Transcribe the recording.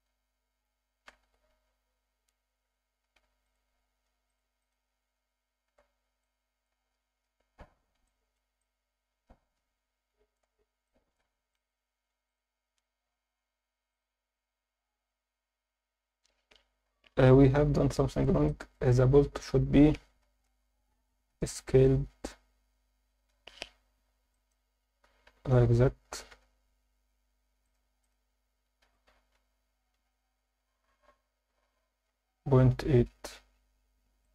We have done something wrong. The bolt should be scaled like that. .8.